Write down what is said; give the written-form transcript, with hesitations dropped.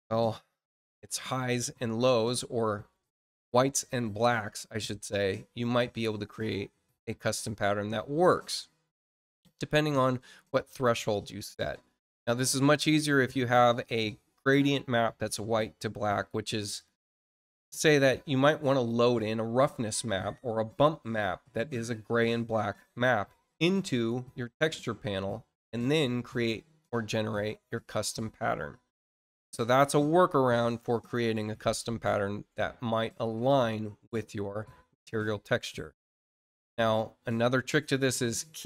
well, its highs and lows, or whites and blacks, I should say, you might be able to create a custom pattern that works, depending on what threshold you set. Now, this is much easier if you have a gradient map that's a white to black, which is, say that you might want to load in a roughness map or a bump map that is a gray and black map into your texture panel, and then create or generate your custom pattern. So that's a workaround for creating a custom pattern that might align with your material texture. Now, another trick to this is